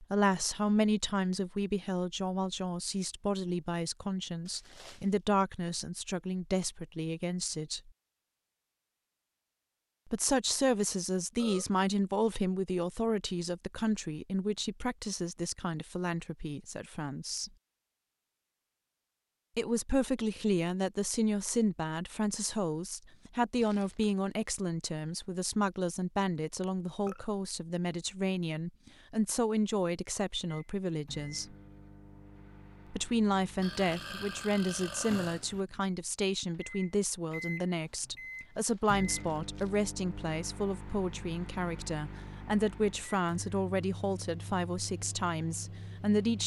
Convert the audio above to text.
Alas, how many times have we beheld Jean Valjean seized bodily by his conscience in the darkness and struggling desperately against it. But such services as these might involve him with the authorities of the country in which he practices this kind of philanthropy, said Franz. It was perfectly clear that the Signor Sindbad, Franz's host, had the honour of being on excellent terms with the smugglers and bandits along the whole coast of the Mediterranean, and so enjoyed exceptional privileges. Between life and death, which renders it similar to a kind of station between this world and the next, a sublime spot, a resting place full of poetry and character, and at which France had already halted 5 or 6 times, and that each